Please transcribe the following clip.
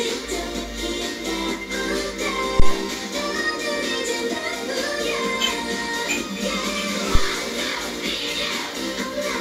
(no speech)